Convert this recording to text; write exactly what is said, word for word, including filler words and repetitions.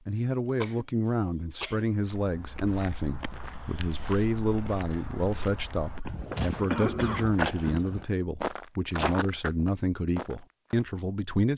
and he had a way of looking round and spreading his legs and laughing, with his brave little body well fetched up, after a desperate journey to the end of the table, which his mother said nothing could equal. The interval between its